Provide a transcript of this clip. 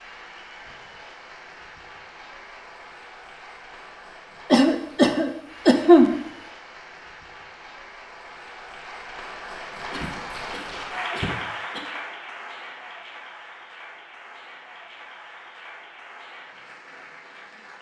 (no speech)